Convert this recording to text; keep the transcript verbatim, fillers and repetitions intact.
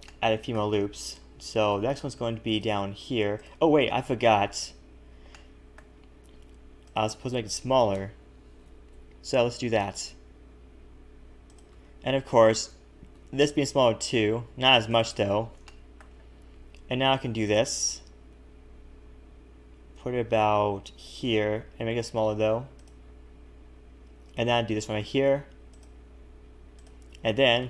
add a few more loops. So the next one's going to be down here. Oh wait, I forgot. I was supposed to make it smaller. So let's do that. And of course, this being smaller too. Not as much though. And now I can do this. Put it about here and make it smaller though. And then do this one right here. And then